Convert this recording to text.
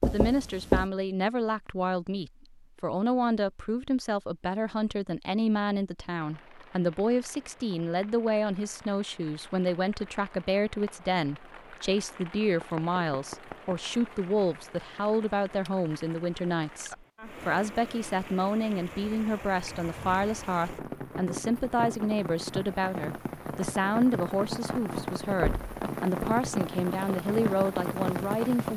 The minister's family never lacked wild meat, for Onawanda proved himself a better hunter than any man in the town, and the boy of 16 led the way on his snowshoes when they went to track a bear to its den, chase the deer for miles, or shoot the wolves that howled about their homes in the winter nights. For as Becky sat moaning and beating her breast on the fireless hearth, and the sympathising neighbours stood about her, the sound of a horse's hoofs was heard, and the parson came down the hilly road like one riding from